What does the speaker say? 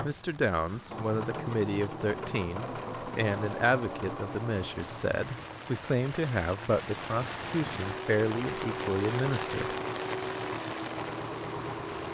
Mr. Downes, one of the Committee of 13, and an advocate of the measures, said, "We claim to have but the Constitution fairly and equally administered."